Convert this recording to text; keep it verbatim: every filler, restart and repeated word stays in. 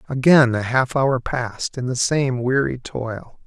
Again, a half hour passed in the same weary toil.